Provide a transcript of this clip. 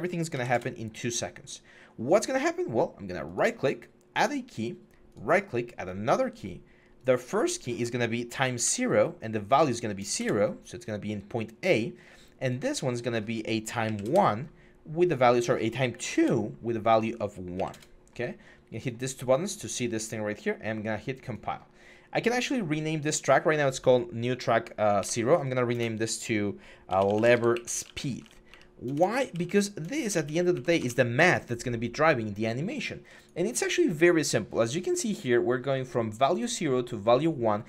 Everything's going to happen in 2 seconds. What's going to happen? Well, I'm going to right-click, add a key, right-click, add another key. The first key is going to be times 0, and the value is going to be 0, so it's going to be in point A. And this one's going to be a time 1 with the value, sorry, a time 2 with a value of 1. Okay, I'm going to hit these 2 buttons to see this thing right here, and I'm going to hit compile. I can actually rename this track. Right now it's called new track 0. I'm going to rename this to lever speed. Why? Because this, at the end of the day, is the math that's going to be driving the animation. And it's actually very simple. As you can see here, we're going from value 0 to value 1